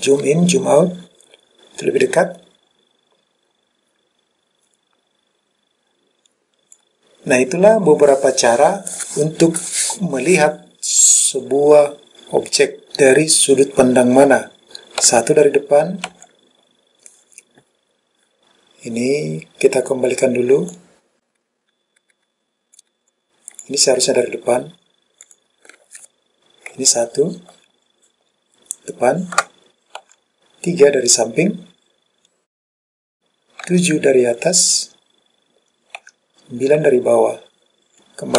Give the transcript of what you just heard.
zoom in, zoom out, itu lebih dekat. Nah, itulah beberapa cara untuk melihat sebuah objek dari sudut pandang mana. Satu dari depan. Ini kita kembalikan dulu. Ini seharusnya dari depan. Ini satu. Depan. 3 dari samping. 7 dari atas. 9 dari bawah. Kembali.